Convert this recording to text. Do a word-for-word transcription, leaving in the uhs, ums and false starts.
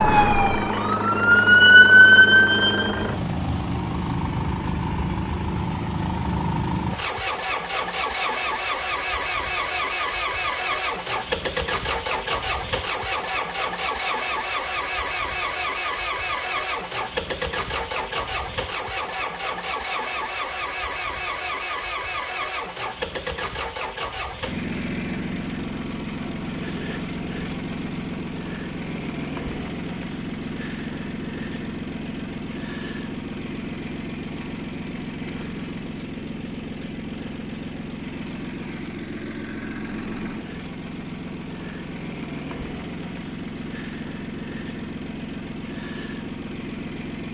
(no speech)